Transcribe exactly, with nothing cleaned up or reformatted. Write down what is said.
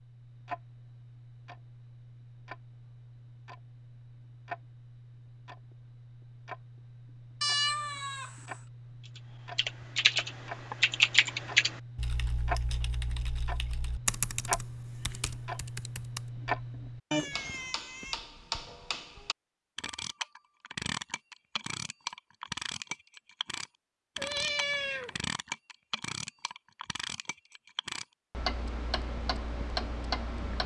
(no speech)